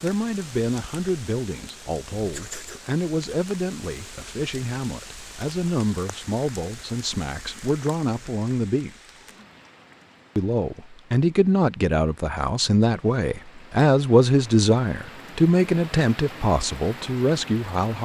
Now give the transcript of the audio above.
There might have been 100 buildings, all told, and it was evidently a fishing hamlet, as a number of small boats and smacks were drawn up along the beach below, and he could not get out of the house in that way, as was his desire, to make an attempt if possible to rescue Hal